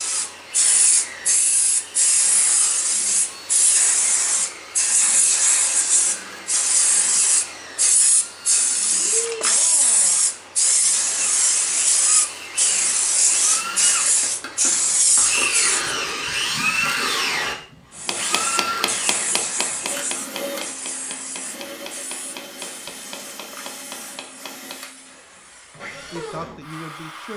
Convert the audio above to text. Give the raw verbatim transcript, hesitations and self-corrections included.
We thought that you would be sure.